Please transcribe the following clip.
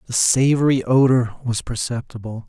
The savory odor was perceptible,